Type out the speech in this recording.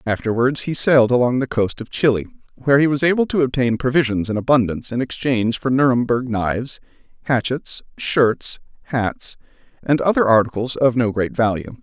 Afterwards, he sailed along the coast of Chile, where he was able to obtain provisions in abundance in exchange for Nuremberg knives, hatchets, shirts, hats, and other articles of no great value.